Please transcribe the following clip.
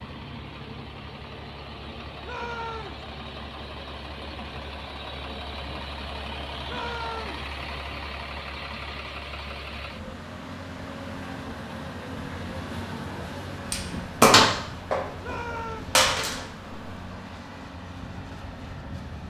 (no speech)